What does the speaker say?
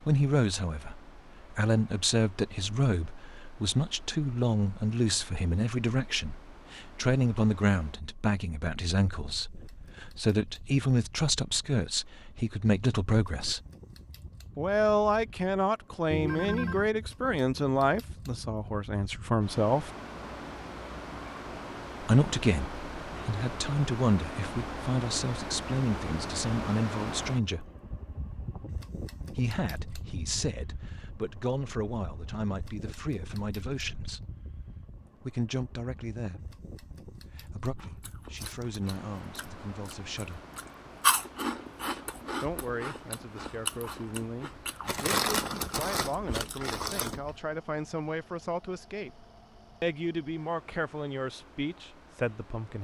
When he rose, however, Alan observed that his robe was much too long and loose for him in every direction, trailing upon the ground and bagging about his ankles, so that even with trussed-up skirts he could make little progress. "Well, I cannot claim any great experience in life," the Sawhorse answered for himself. I knocked again, and had time to wonder if we'd find ourselves explaining things to some uninvolved stranger. He had, he said, but gone for a while that I might be the freer for my devotions. We can jump directly there. Abruptly, she froze in my arms with a convulsive shudder. "Don't worry," answered the Scarecrow soothingly. "If you'll keep quiet long enough for me to think, I'll try to find some way for us all to escape." "I beg you to be more careful in your speech," said the Pumpkinhead.